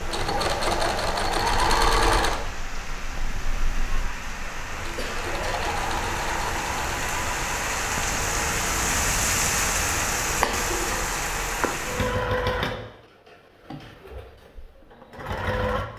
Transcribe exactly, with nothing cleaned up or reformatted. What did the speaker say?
(no speech)